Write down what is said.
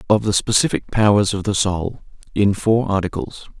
of the specific powers of the soul in 4 articles.